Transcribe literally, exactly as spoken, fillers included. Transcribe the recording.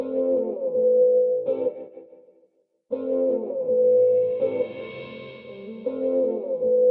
(no speech)